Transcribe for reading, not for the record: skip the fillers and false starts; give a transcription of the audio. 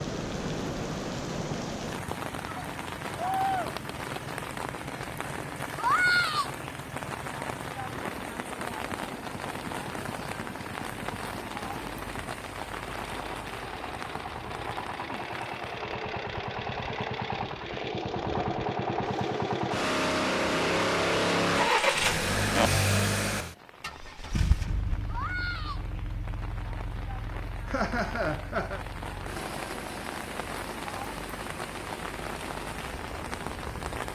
(no speech)